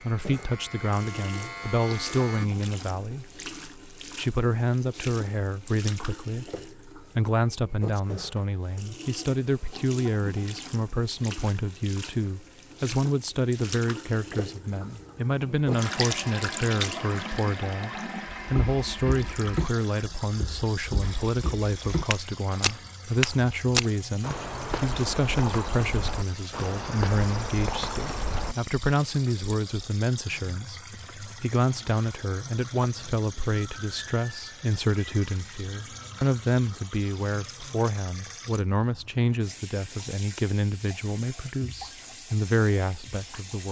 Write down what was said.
When her feet touched the ground again, the bell was still ringing in the valley. She put her hands up to her hair, breathing quickly, and glanced up and down the stony lane. He studied their peculiarities from a personal point of view, too, as one would study the varied characters of men. It might have been an unfortunate affair for his poor dad, and the whole story threw a clear light upon the social and political life of Costaguana. For this natural reason, these discussions were precious to Mrs. Gould in her engaged state. After pronouncing these words with immense assurance, he glanced down at her and at once fell a prey to distress, incertitude, and fear. None of them could be aware beforehand what enormous changes the death of any given individual may produce in the very aspect of the world.